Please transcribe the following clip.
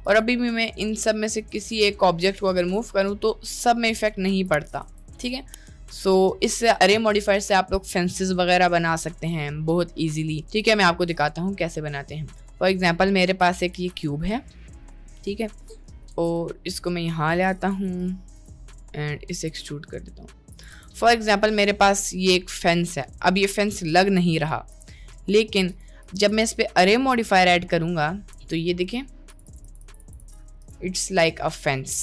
और अभी भी मैं इन सब में से किसी एक ऑब्जेक्ट को अगर मूव करूँ तो सब में इफेक्ट नहीं पड़ता, ठीक है। सो इस अरे मॉडिफायर से आप लोग फेंसेस वगैरह बना सकते हैं बहुत इजीली, ठीक है। मैं आपको दिखाता हूँ कैसे बनाते हैं। फॉर एग्जांपल मेरे पास एक ये क्यूब है, ठीक है, और इसको मैं यहाँ ले आता हूँ एंड इसे एक्सट्रूड कर देता हूँ। फॉर एग्जांपल मेरे पास ये एक फेंस है, अब ये फेंस लग नहीं रहा, लेकिन जब मैं इस पर अरे मॉडिफायर ऐड करूँगा तो ये देखें, इट्स लाइक अ फेंस।